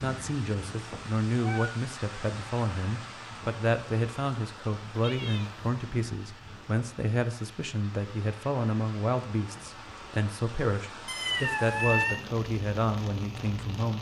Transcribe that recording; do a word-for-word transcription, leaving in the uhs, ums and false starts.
not seen Joseph, nor knew what misstep had befallen him, but that they had found his coat bloody and torn to pieces, whence they had a suspicion that he had fallen among wild beasts, and so perished, if that was the coat he had on when he came from home.